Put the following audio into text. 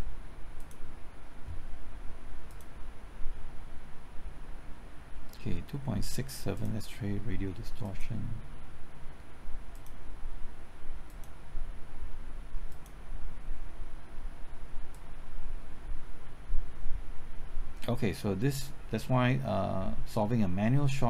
Okay, 2.67, let's trade radial distortion. Okay, so that's why solving a manual short